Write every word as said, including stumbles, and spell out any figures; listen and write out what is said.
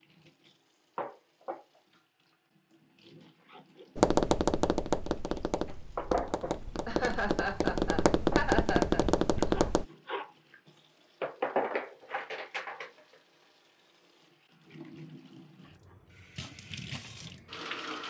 (no speech)